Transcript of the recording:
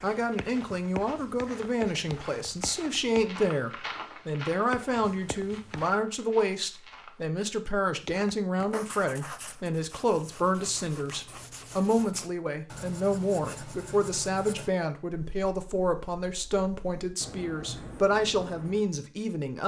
I got an inkling you ought to go to the vanishing place and see if she ain't there. And there I found you two, mired to the waist, and Mr. Parrish dancing round and fretting, and his clothes burned to cinders. A moment's leeway, and no more, before the savage band would impale the four upon their stone-pointed spears. But I shall have means of evening